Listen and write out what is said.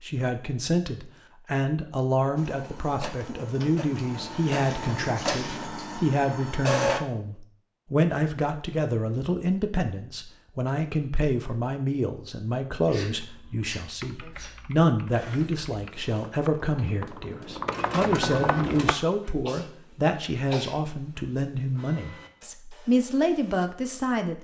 She had consented, and, alarmed at the prospect of the new duties he had contracted, he had returned home. "When I've got together a little independence, when I can pay for my meals and my clothes, you shall see. None that you dislike shall ever come here, dearest. Mother said he is so poor that she has often to lend him money." Miss Ladybug decided